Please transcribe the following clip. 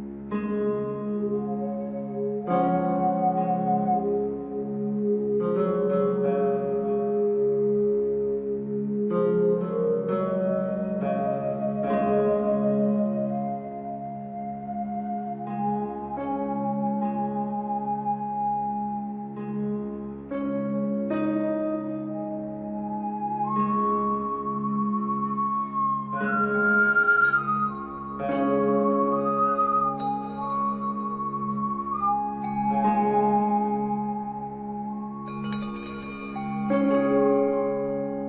(no speech)